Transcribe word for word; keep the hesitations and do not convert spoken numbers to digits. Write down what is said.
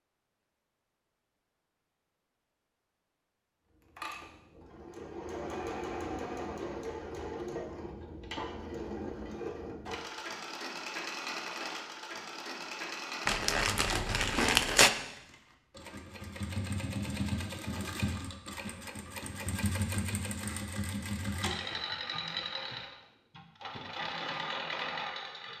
(no speech)